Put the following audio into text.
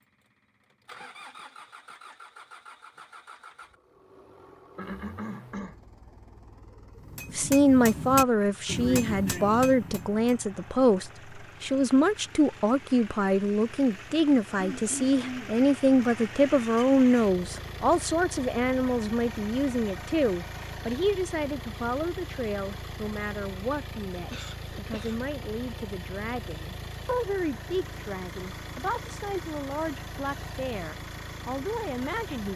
Seeing my father, if she had bothered to glance at the post, she was much too occupied looking dignified to see anything but the tip of her own nose. All sorts of animals might be using it too, but he decided to follow the trail no matter what he met, because it might lead to the dragon. A very big dragon, about the size of a large black bear, although I imagine he